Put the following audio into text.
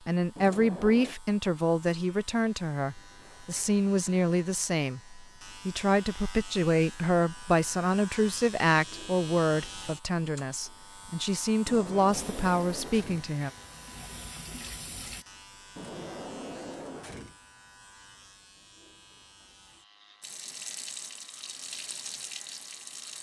and in every brief interval that he returned to her, the scene was nearly the same. He tried to perpetuate her by some unobtrusive act or word of tenderness, and she seemed to have lost the power of speaking to him.